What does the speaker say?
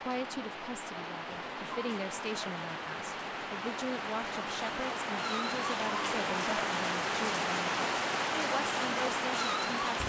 quietude of custody rather, befitting their station in our house, the vigilant watch of shepherds and angels about a crib in Bethlehem of Judah when they go, "Hey, Wes, wanna go to station at 10 past